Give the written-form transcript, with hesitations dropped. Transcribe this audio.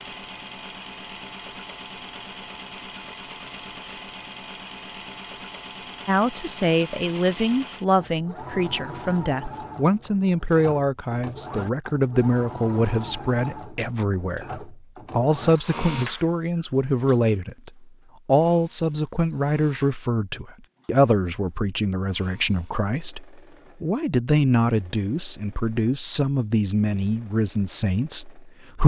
How to save a living, loving creature from death. Once in the Imperial Archives, the record of the miracle would have spread everywhere. All subsequent historians would have related it. All subsequent writers referred to it. The others were preaching the resurrection of Christ. Why did they not adduce and produce some of these many risen saints who